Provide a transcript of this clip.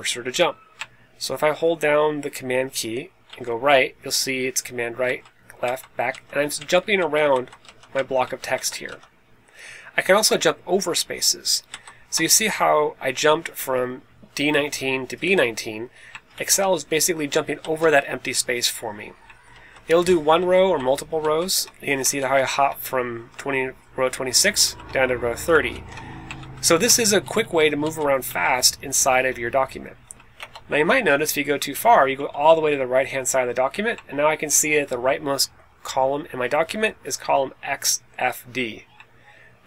cursor to jump. So if I hold down the command key and go right, you'll see it's command right, left, back, and I'm jumping around my block of text here. I can also jump over spaces. So you see how I jumped from D19 to B19. Excel is basically jumping over that empty space for me. It'll do one row or multiple rows. You can see how I hop from row 26 down to row 30. So this is a quick way to move around fast inside of your document. Now you might notice if you go too far, you go all the way to the right hand side of the document, and now I can see that the rightmost column in my document is column XFD.